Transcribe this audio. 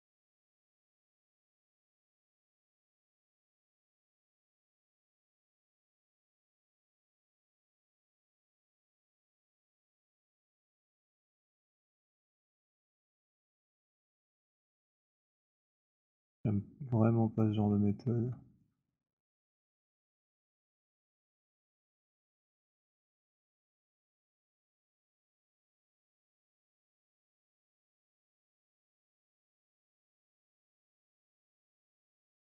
J'aime vraiment pas ce genre de méthode.